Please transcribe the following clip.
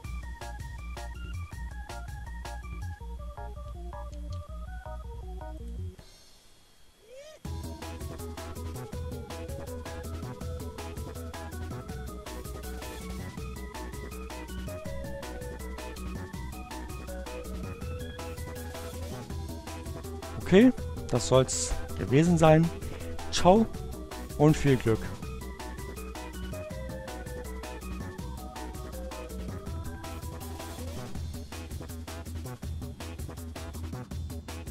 Okay, das soll's gewesen sein. Ciao und viel Glück.